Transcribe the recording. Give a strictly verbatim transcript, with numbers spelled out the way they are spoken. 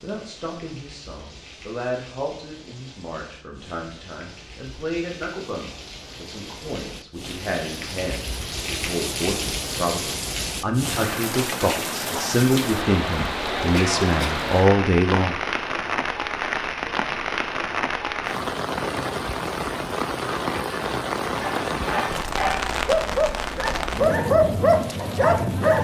Without stopping his song, the lad halted in his march from time to time and played at knucklebone with some coins which he had in his hand. His whole fortune, probably. Untouchable thoughts assembled within him in this manner all day long.